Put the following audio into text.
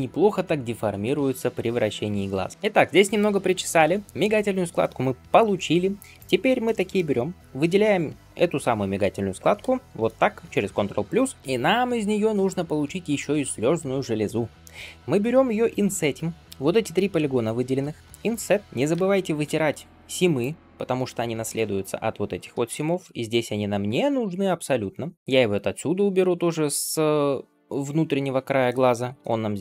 неплохо так деформируются при вращении глаз. Итак, здесь немного причесали, мигательную складку мы получили. Теперь мы такие берем, выделяем эту самую мигательную складку, вот так, через Ctrl+, и нам из нее нужно получить еще и слезную железу. Мы берем ее, инсетим, вот эти 3 полигона выделенных, инсет, не забывайте вытирать симы, потому что они наследуются от вот этих вот симов, и здесь они нам не нужны абсолютно. Я его отсюда уберу тоже с внутреннего края глаза, он нам